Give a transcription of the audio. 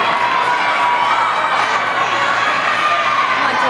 (no speech)